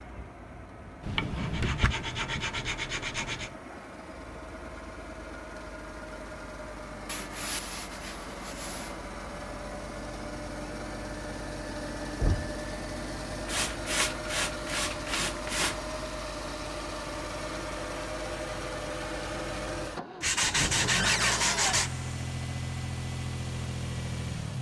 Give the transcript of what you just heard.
(no speech)